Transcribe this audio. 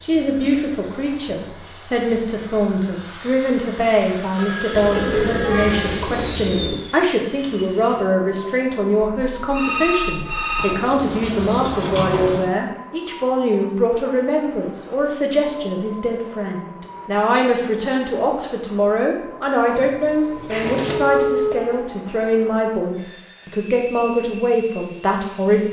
"She is a beautiful creature," said Mr. Thornton, driven to bay by Mr. Bell's pertinacious questioning. "I should think you were rather a restraint on your host's conversation. They can't abuse the masters while you're there." Each volume brought a remembrance or a suggestion of his dead friend. "Now I must return to Oxford tomorrow, and I don't know on which side of the scale to throw in my voice. I could get Margaret away from that horrid